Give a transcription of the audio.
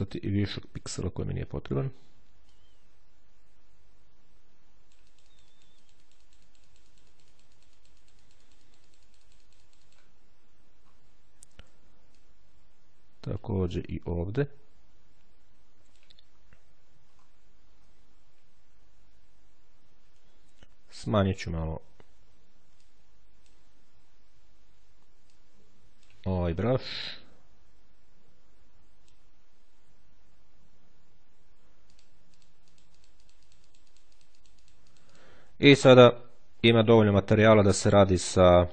Višak piksela koji mi nije potreban. Također i ovdje. Smanjit ću malo ovaj brush. I sada ima dovoljno materijala da se radi sa